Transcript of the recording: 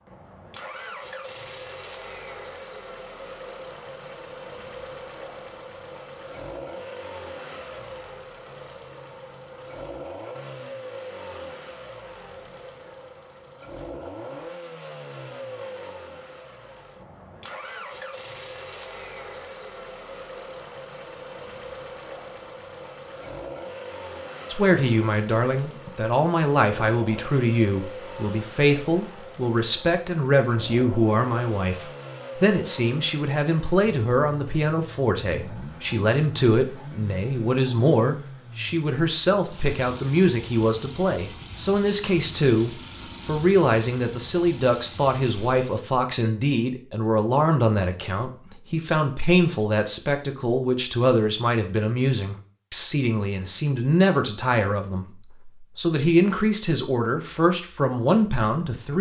Swear to you, my darling, that all my life I will be true to you, will be faithful, will respect and reverence you who are my wife." Then it seemed she would have him play to her on the pianoforte. She led him to it, nay, what is more, she would herself pick out the music he was to play. So in this case too, for realizing that the silly ducks thought his wife a fox indeed, and were alarmed on that account, he found painful that spectacle which to others might have been amusing exceedingly, and seemed never to tire of them, so that he increased his order first from £1 to £3.